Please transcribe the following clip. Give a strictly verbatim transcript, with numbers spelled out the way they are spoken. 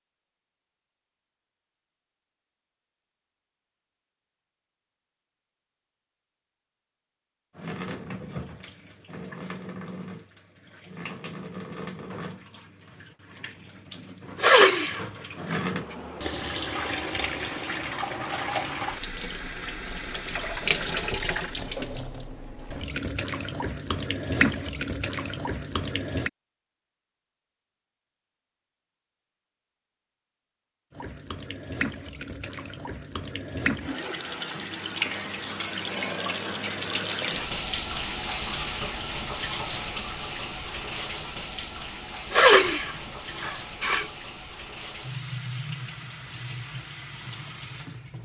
(no speech)